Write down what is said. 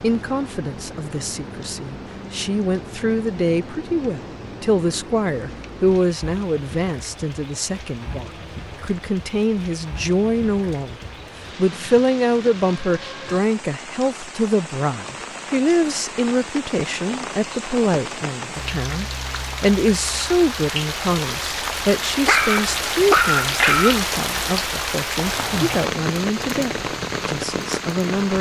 In confidence of this secrecy, she went through the day pretty well, till the squire, who was now advanced into the second walk, could contain his joy no longer, but filling out a bumper, drank a health to the bride. He lives in reputation at the polite end of the town, and is so good an economist that she spends 3 times the income of the fortune without running into debt, instances of a number